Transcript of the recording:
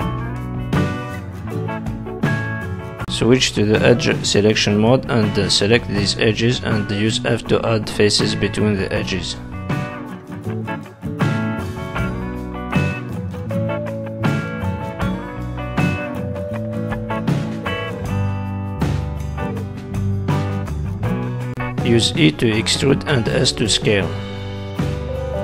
Switch to the edge selection mode and select these edges and use F to add faces between the edges. Use E to extrude and S to scale.